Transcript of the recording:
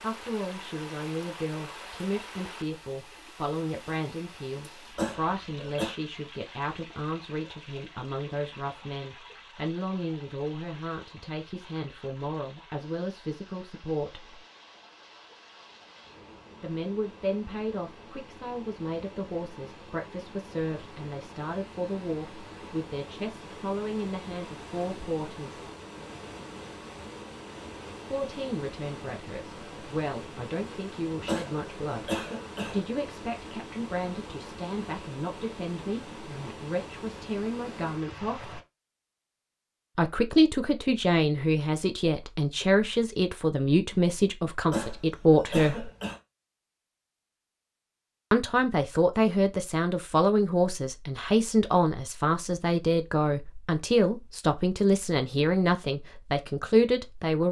After all, she was only a girl, timid and fearful, following at Brandon heels, frightened lest she should get out of arm's reach of him among those rough men, and longing with all her heart to take his hand for moral as well as physical support. The men were then paid off, quick sail was made of the horses, breakfast was served, and they started for the wharf, with their chests following in the hands of 4 porters. 14, returned Bradhurst. Well, I don't think you will shed much blood. Did you expect Captain Brandon to stand back and not defend me, when that wretch was tearing my garments off? I quickly took it to Jane, who has it yet, and cherishes it for the mute message of comfort it brought her. One time they thought they heard the sound of following horses, and hastened on as fast as they dared go, until, stopping to listen and hearing nothing, they concluded they were